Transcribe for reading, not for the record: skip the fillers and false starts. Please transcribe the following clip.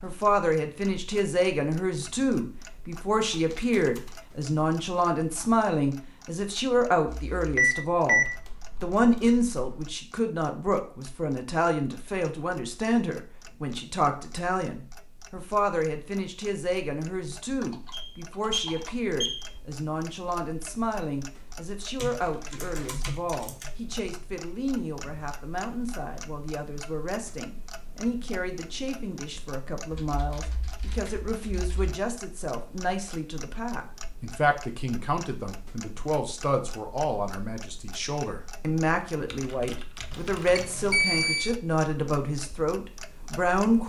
Her father had finished his egg and hers too, before she appeared, as nonchalant and smiling as if she were out the earliest of all. The one insult which she could not brook was for an Italian to fail to understand her when she talked Italian. Her father had finished his egg and hers too, before she appeared, as nonchalant and smiling as if she were out the earliest of all. He chased Fidilini over half the mountainside while the others were resting, and he carried the chafing dish for a couple of miles because it refused to adjust itself nicely to the path. In fact, the king counted them, and the 12 studs were all on Her Majesty's shoulder. Immaculately white, with a red silk handkerchief knotted about his throat, brown